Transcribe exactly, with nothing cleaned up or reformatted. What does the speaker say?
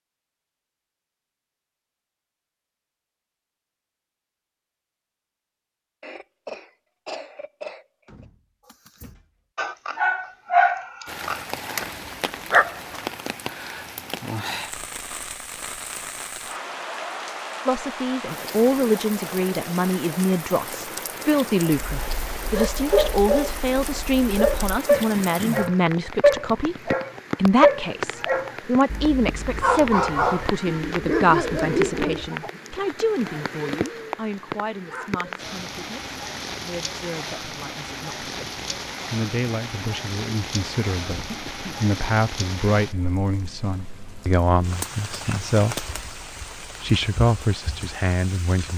Philosophies and all religions agree that money is mere dross, filthy lucre. The distinguished authors fail to stream in upon us as one imagines with manuscripts to copy. In that case, we might even expect seventy, he put in with a gasp of anticipation. Can I do anything for you? I inquired in the smartest tone of business. They observed that politeness is not possessive. In the daylight the bushes were inconsiderable, and the path was bright in the morning sun. I go on like this myself. She shook off her sister's hand and went